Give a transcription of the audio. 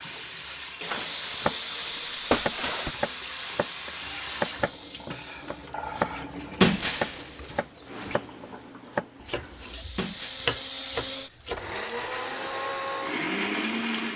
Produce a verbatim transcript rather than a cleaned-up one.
(no speech)